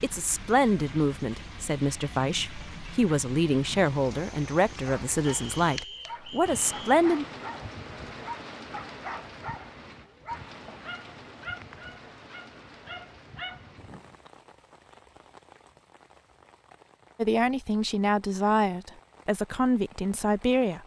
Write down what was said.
"It's a splendid movement," said Mr. Fyshe. He was a leading shareholder and director of the Citizens' Light. "What a splendid..." The only thing she now desired, as a convict in Siberia,